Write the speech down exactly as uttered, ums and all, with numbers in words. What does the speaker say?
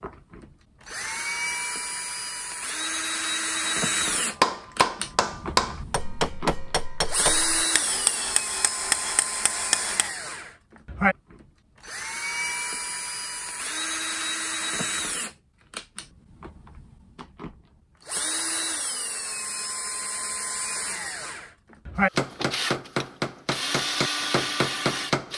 All right.